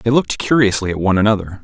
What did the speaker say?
They looked curiously at one another.